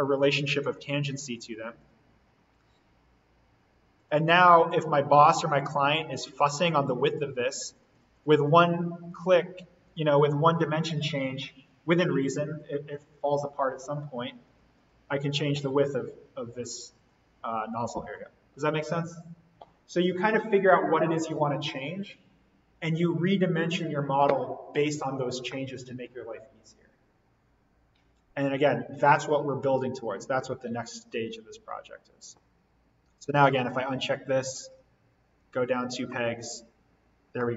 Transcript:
a relationship of tangency to them. And now if my boss or my client is fussing on the width of this, with one click, with one dimension change, within reason, it falls apart at some point, I can change the width of this nozzle area. Does that make sense? So you kind of figure out what it is you want to change, and you redimension your model based on those changes to make your life easier. And again, that's what we're building towards. That's what the next stage of this project is. So now again, if I uncheck this, go down 2 pegs, there we go.